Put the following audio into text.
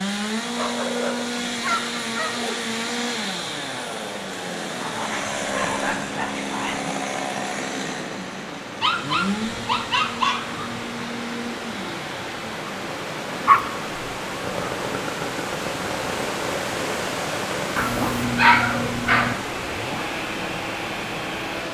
(no speech)